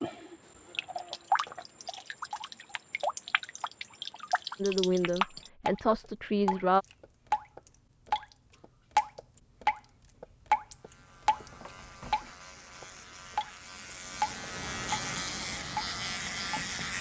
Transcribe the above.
under the window and toss the trees rather.